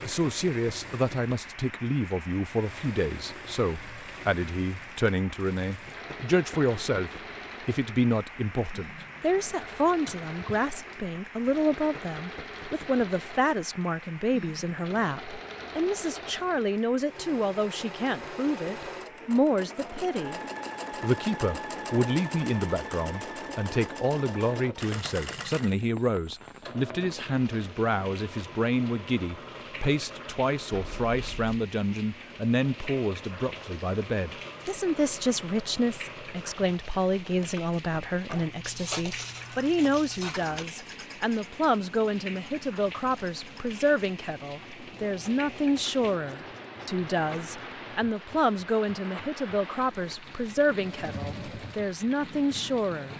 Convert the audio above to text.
so serious that I must take leave of you for a few days. So," added he, turning to Renée, "judge for yourself if it be not important." There sat Phronsie on the grassy bank a little above them, with one of the fattest Marken babies in her lap, and Mrs. Charlie knows it too, although she can't prove it. More's the pity. The keeper would leave me in the background and take all the glory to himself. Suddenly he arose, lifted his hand to his brow as if his brain were giddy, paced twice or thrice round the dungeon, and then paused abruptly by the bed. "Isn't this just richness?" exclaimed Polly, gazing all about her in an ecstasy. "But he knows who does, and the plums go into Mehitabel Cropper's preserving kettle. There's nothing surer. Who does, and the plums go into Mehitabel Cropper's preserving kettle. There's nothing surer."